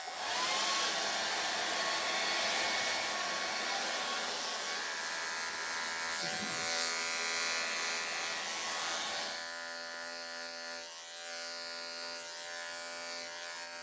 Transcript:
(no speech)